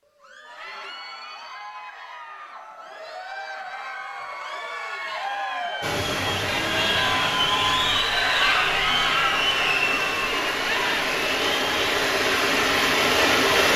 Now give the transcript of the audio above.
(no speech)